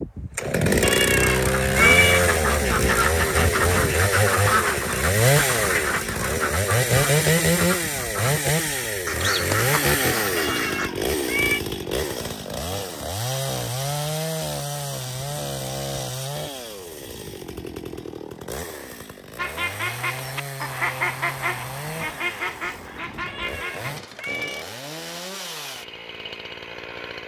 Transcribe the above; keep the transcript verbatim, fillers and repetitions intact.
(no speech)